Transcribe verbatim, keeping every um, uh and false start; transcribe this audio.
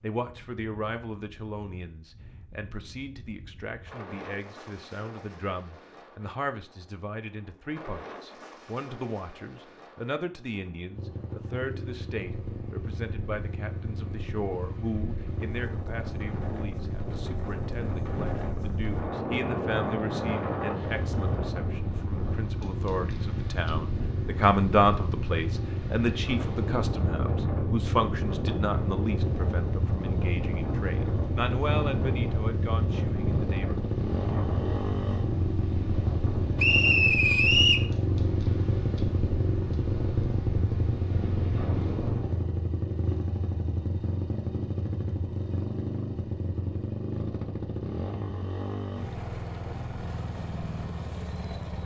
They watch for the arrival of the Chelonians, and proceed to the extraction of the eggs to the sound of the drum, and the harvest is divided into three parts, one to the watchers, another to the Indians, a third to the state, represented by the captains of the shore, who, in their capacity of police, have to superintend the collection of the dues. He and the family receive an excellent reception from the principal authorities of the town, the commandant of the place, and the chief of the custom house, whose functions did not in the least prevent them from engaging in trade. Manuel and Benito had gone shooting in the neighborhood.